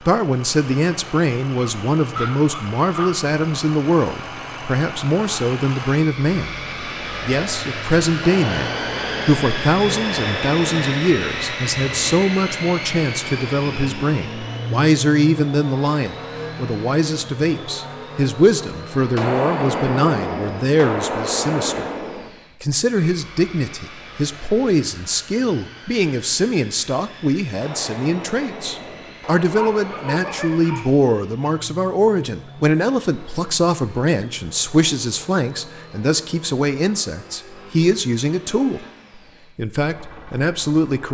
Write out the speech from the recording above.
Darwin said the ant's brain was one of the most marvelous atoms in the world, perhaps more so than the brain of man. Yes, a present-day man, who for thousands and thousands of years has had so much more chance to develop his brain, wiser even than the lion, or the wisest of apes. His wisdom, furthermore, was benign where theirs was sinister. Consider his dignity, his poise and skill. Being of simian stock, we had simian traits. Our development naturally bore the marks of our origin. When an elephant plucks off a branch and swishes his flanks, and thus keeps away insects, he is using a tool. In fact, an absolutely correct